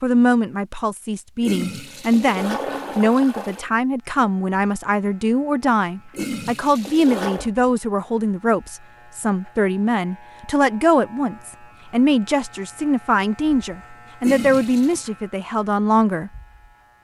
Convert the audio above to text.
For the moment my pulse ceased beating, and then, knowing that the time had come when I must either do or die, I called vehemently to those who were holding the ropes, some 30 men, to let go at once, and made gestures signifying danger, and that there would be mischief if they held on longer.